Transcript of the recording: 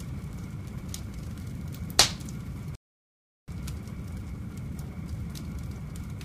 (no speech)